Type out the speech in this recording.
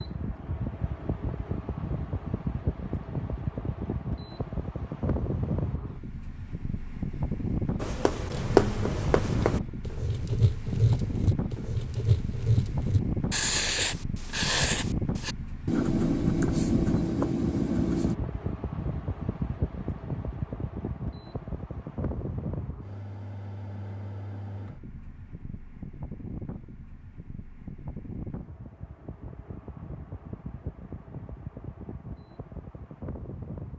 (no speech)